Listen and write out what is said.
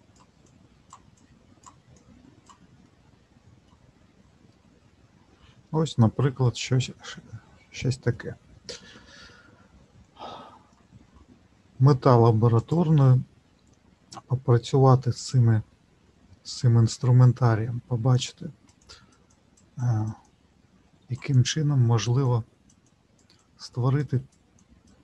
Ось, наприклад, щось таке. Мета лабораторної – попрацювати з цим інструментарієм, побачити, яким чином можливо створити